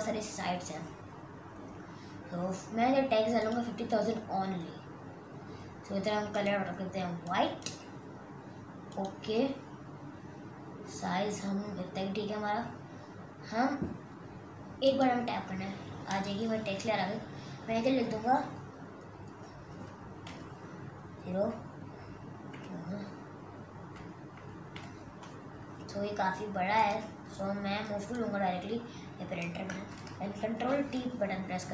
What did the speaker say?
सारी साइट्स हैं। तो मैं जो टैक्स डालूँगा 50,000 ओनली। तो इधर हम कलर ऑर्डर करते हैं वाइट। ओके, साइज़ हम इतना ही ठीक है हमारा। हम एक बार हमें टैप करना है, आ जाएगी मैं टेक्स्ट ले आ गई। मैं इधर लिख दूँगा 0। तो ये काफ़ी बड़ा है, सो मैं मूव टू लूँगा डायरेक्टली। या फिर एंटर करना and control T button press